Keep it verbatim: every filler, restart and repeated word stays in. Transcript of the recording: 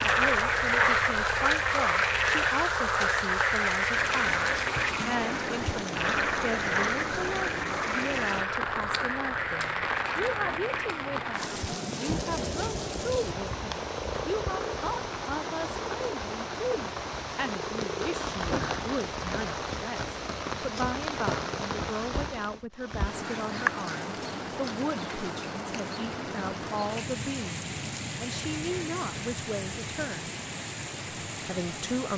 At length, when it became quite dark, she also perceived the light of Taj, and entering it, begged very politely to be allowed to pass the night there. "You have eaten with us, you have drunk too with us, you have thought of us kindly too, and we wish you a good night's rest." But by and by, when the girl went out with her basket on her arm, the wood pigeons had eaten up all the beans, and she knew not which way to turn. Having two